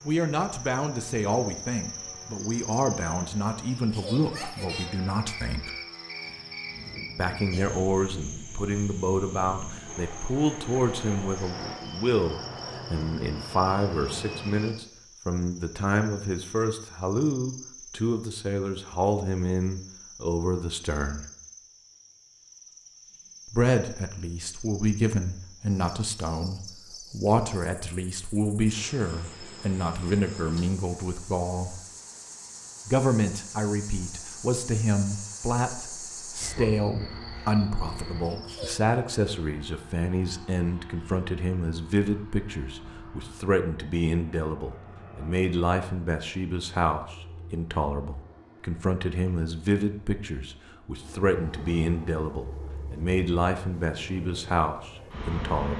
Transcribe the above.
We are not bound to say all we think, but we are bound not even to look what we do not think. Backing their oars and putting the boat about, they pulled towards him with a will, and in 5 or 6 minutes from the time of his first halloo, 2 of the sailors hauled him in over the stern. Bread, at least, will be given, and not a stone. Water, at least, will be sure, and not vinegar mingled with gall. Government, I repeat, was to him flat, stale, unprofitable. The sad accessories of Fanny's End confronted him as vivid pictures which threatened to be indelible, and made life in Bathsheba's house intolerable. Confronted him as vivid pictures which threatened to be indelible, and made life in Bathsheba's house intolerable.